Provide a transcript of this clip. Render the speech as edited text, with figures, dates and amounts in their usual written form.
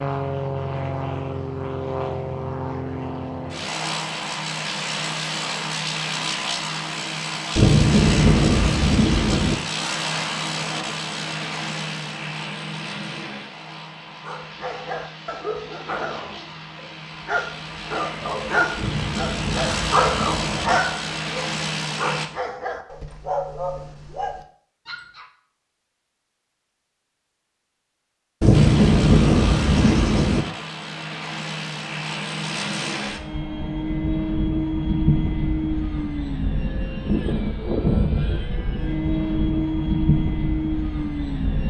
(no speech)